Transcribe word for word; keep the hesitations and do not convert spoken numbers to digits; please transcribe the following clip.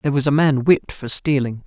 there was a man whipped for stealing.